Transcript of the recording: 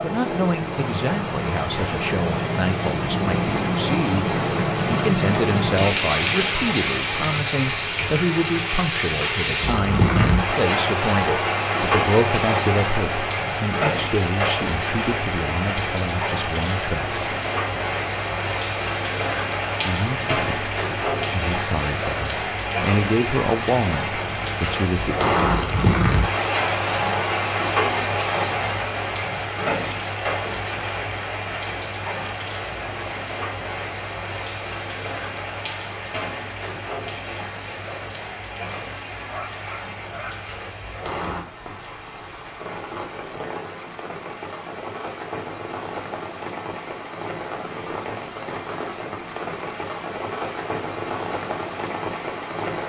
But not knowing exactly how such a show of thankfulness might be received, he contented himself by repeatedly promising that he would be punctual to the time and place appointed. The girl could not give up hope, and each day she entreated to be allowed to pull out just one dress. And then he said, and he sorry for her, and he gave her a walnut, that she was the only.